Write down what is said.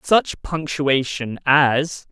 such punctuation as